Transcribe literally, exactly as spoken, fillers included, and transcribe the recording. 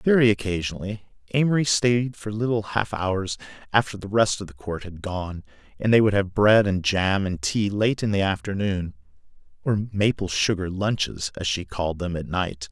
Very occasionally, Amory stayed for little half hours after the rest of the court had gone, and they would have bread and jam and tea late in the afternoon, or maple sugar lunches, as she called them, at night.